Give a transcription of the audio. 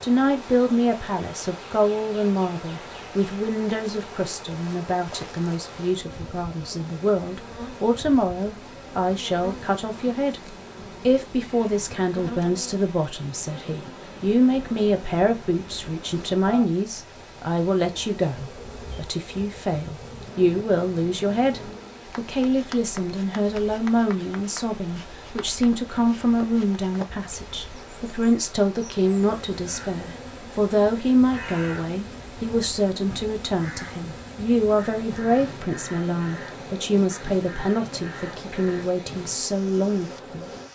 To-night build me a palace of gold and marble, with windows of crystal, and about it the most beautiful gardens in the world, or to-morrow I shall cut off your head." "If before this candle burns to the bottom," said he, "you make me a pair of boots reaching to my knees, I will let you go; but if you fail, you will lose your head." The Caliph listened and heard a low moaning and sobbing, which seemed to come from a room down the passage. The Prince told the King not to despair, for though he might go away, he was certain to return to him. "You are very brave, Prince Milan, but you must pay the penalty for keeping me waiting so long."